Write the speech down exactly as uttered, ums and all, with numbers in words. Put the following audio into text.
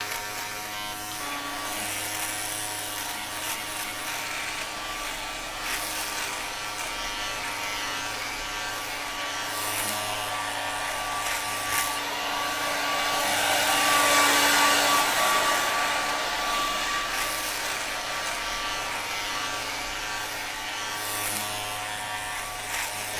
(no speech)